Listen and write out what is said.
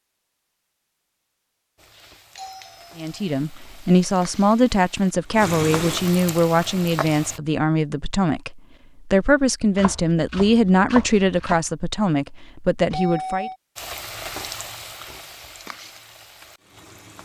Antietam, and he saw small detachments of cavalry which he knew were watching the advance of the Army of the Potomac. Their purpose convinced him that Lee had not retreated across the Potomac, but that he would fight